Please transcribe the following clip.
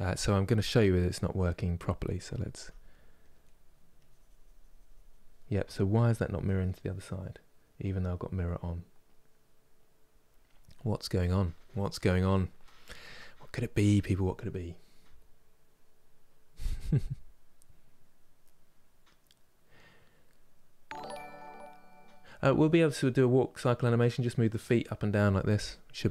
So I'm going to show you that it's not working properly. So let's... Yep, so why is that not mirroring to the other side, even though I've got mirror on? What's going on? What's going on? What could it be, people? What could it be? We'll be able to do a walk cycle animation, just move the feet up and down like this. Should